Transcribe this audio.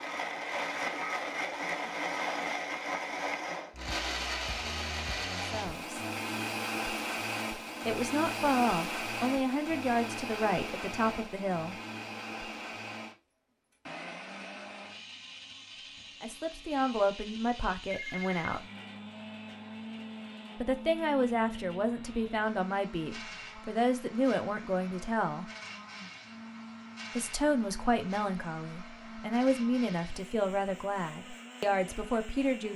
It was not far off, only 100 yards to the right at the top of the hill. I slipped the envelope into my pocket and went out. But the thing I was after wasn't to be found on my beat, for those that knew it weren't going to tell. His tone was quite melancholy, and I was mean enough to feel rather glad. Yards before Peter drew